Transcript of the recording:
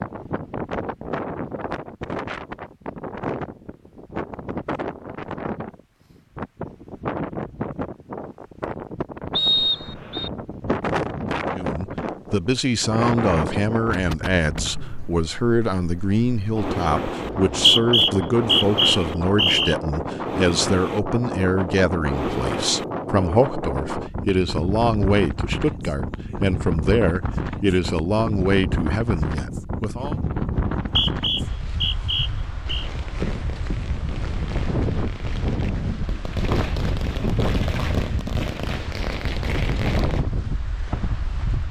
The busy sound of hammer and adze was heard on the green hilltop which served the good folks of Nordstetten as their open-air gathering place. From Hochdorf it is a long way to Stuttgart, and from there it is a long way to heaven yet. With all